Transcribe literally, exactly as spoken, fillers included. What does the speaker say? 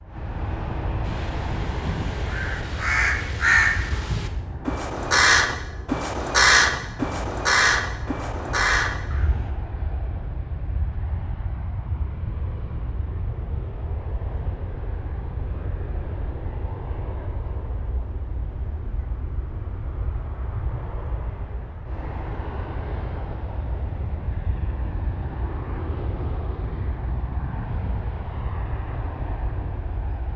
(no speech)